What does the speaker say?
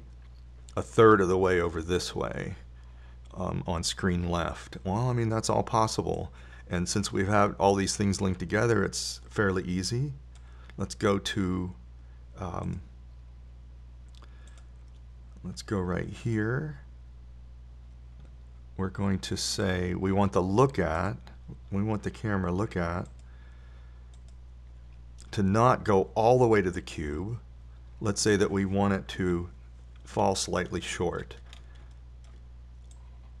a third of the way over this way on screen left. Well, I mean, that's all possible. And since we have all these things linked together, it's fairly easy. Let's go to, let's go right here. We're going to say we want the look at, we want the camera look at to not go all the way to the cube. Let's say that we want it to fall slightly short.